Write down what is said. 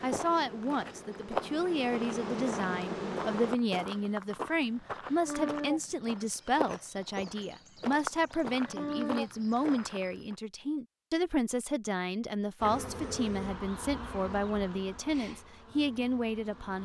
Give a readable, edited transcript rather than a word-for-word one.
I saw at once that the peculiarities of the design, of the vignetting, and of the frame must have instantly dispelled such idea, must have prevented even its momentary entertainment. After the princess had dined, and the false Fatima had been sent for by one of the attendants, he again waited upon